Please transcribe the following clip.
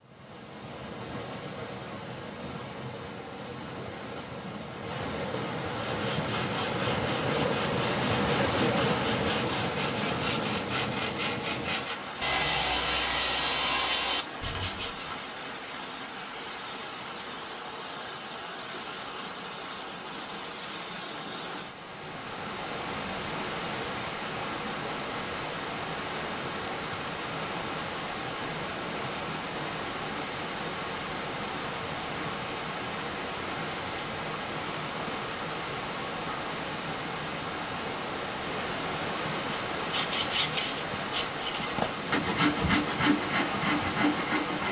(no speech)